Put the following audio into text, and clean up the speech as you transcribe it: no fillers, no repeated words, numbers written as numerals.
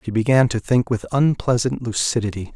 He began to think with unpleasant lucidity.